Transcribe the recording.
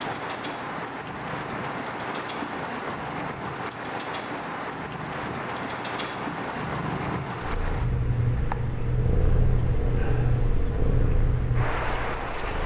(no speech)